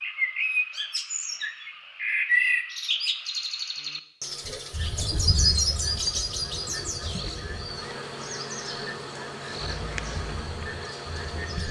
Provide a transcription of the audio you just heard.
(no speech)